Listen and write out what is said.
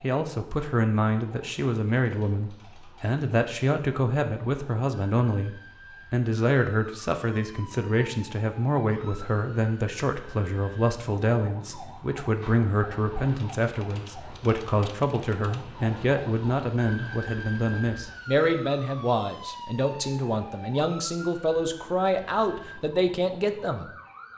He also put her in mind that she was a married woman, and that she ought to cohabit with her husband only; and desired her to suffer these considerations to have more weight with her than the short pleasure of lustful dalliance, which would bring her to repentance afterwards, would cause trouble to her, and yet would not amend what had been done amiss. Married men have wives, and don't seem to want them, and young single fellows cry out that they can't get them.